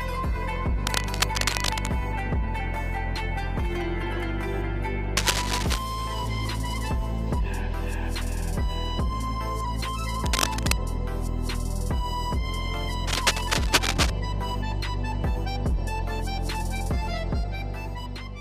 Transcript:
(no speech)